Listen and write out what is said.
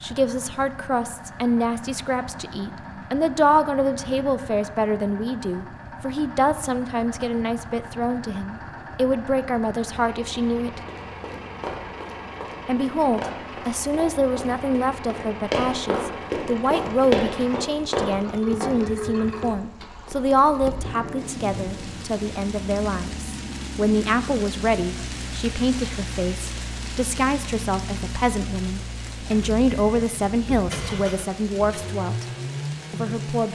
She gives us hard crusts and nasty scraps to eat, and the dog under the table fares better than we do, for he does sometimes get a nice bit thrown to him. It would break our mother's heart if she knew it. And behold, as soon as there was nothing left of her but ashes, the white robe became changed again and resumed his human form. So they all lived happily together till the end of their lives. When the apple was ready, she painted her face, disguised herself as a peasant woman, and journeyed over the 7 hills to where the 7 dwarfs dwelt. For her poor